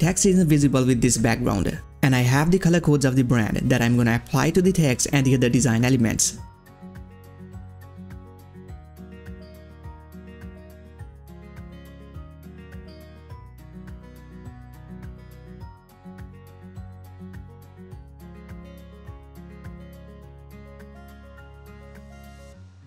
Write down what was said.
Text isn't visible with this background, and I have the color codes of the brand that I'm gonna apply to the text and the other design elements.